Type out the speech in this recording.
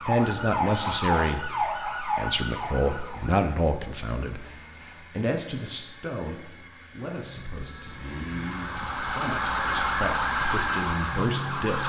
"And is not necessary," answered McColl, not at all confounded. "And as to the stone, let us suppose it to be a comet, this cracked, twisted, and burst disk